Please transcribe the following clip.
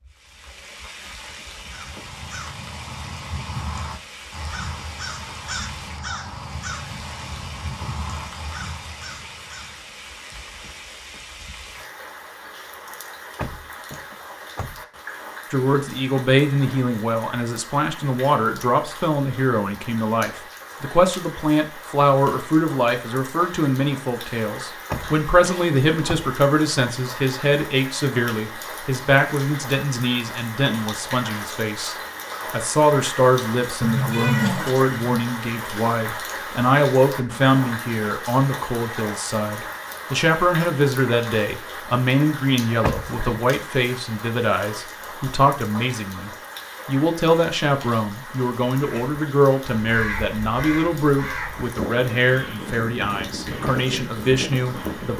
After words, the eagle bathed in the healing well, and as it splashed in the water, drops fell on the hero and he came to life. The quest of the plant, flower, or fruit of life is referred to in many folk tales. When presently the hypnotist recovered his senses, his head ached severely, his back was against Denton's knees, and Denton was sponging his face. I saw their star's lips in the gloom, and horrid warning gaped wide, and I awoke and found me here, on the cold hill's side. The chaperone had a visitor that day, a man in green and yellow, with a white face and vivid eyes, who talked amazingly. You will tell that chaperone you are going to order the girl to marry that knobby little brute with the red hair and ferrety eyes, a carnation of Vishnu, the